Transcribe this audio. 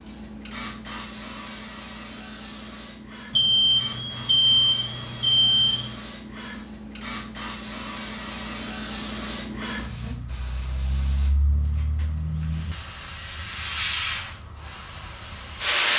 (no speech)